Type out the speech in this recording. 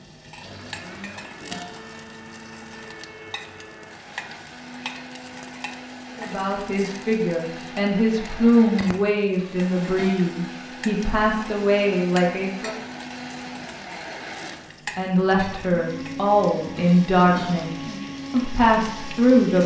About his figure, and his plume waved in the breeze. He passed away like a and left her all in darkness, passed through the